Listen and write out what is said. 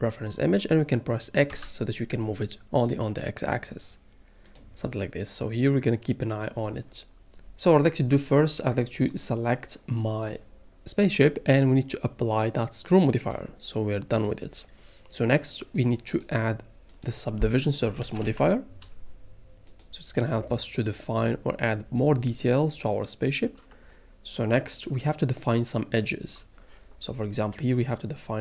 reference image, and we can press X so that we can move it only on the X axis, something like this. So here we're going to keep an eye on it. So what I'd like to do first, I'd like to select my spaceship, and we need to apply that strewn modifier. So we're done with it. So next we need to add the subdivision surface modifier. So it's going to help us to define or add more details to our spaceship. So next we have to define some edges. So for example, here we have to define